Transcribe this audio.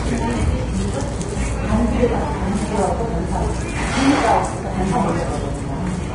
(no speech)